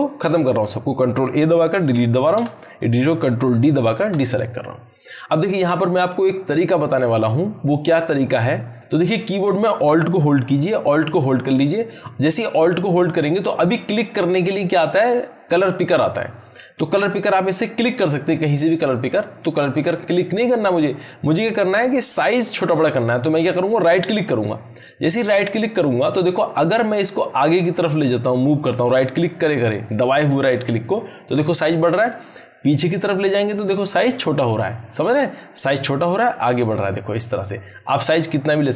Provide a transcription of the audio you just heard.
खत्म कर रहा हूँ सबको, कंट्रोल ए दबाकर डिलीट दबा रहा हूँ, डिलीट हो कंट्रोल डी दबाकर डीसेलेक्ट कर रहा हूँ। अब देखिए यहाँ पर मैं आपको एक तरीका बताने वाला हूँ, वो क्या तरीका है। तो देखिए कीबोर्ड में ऑल्ट को होल्ड कीजिए, ऑल्ट को होल्ड कर लीजिए। जैसे ऑल्ट को होल्ड करेंगे तो अभी क्लिक करने के लिए क्या आता है, कलर पिकर आता है। तो कलर पिकर आप इससे क्लिक कर सकते हैं, कहीं से भी कलर पिकर। तो कलर पिकर क्लिक नहीं करना मुझे क्या करना है कि साइज छोटा बड़ा करना है। तो मैं क्या करूँगा, राइट क्लिक करूँगा। जैसे ही राइट क्लिक करूँगा तो देखो अगर मैं इसको आगे की तरफ ले जाता हूँ, मूव करता हूँ, राइट क्लिक करे दबाए हुए राइट क्लिक को, तो देखो साइज बढ़ रहा है। पीछे की तरफ ले जाएंगे तो देखो साइज छोटा हो रहा है, समझ रहे हैं, साइज छोटा हो रहा है, आगे बढ़ रहा है। देखो इस तरह से आप साइज कितना भी ले